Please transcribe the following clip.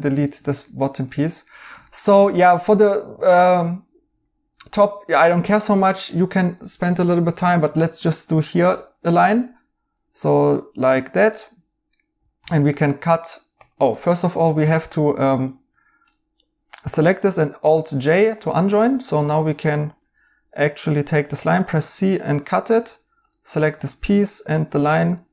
delete this bottom piece. So yeah, for the top, yeah, I don't care so much. You can spend a little bit of time, but let's just do here a line. So like that. And we can cut. Oh, first of all, we have to select this and Alt-J to unjoin. So now we can actually take this line, press C and cut it. Select this piece and the line,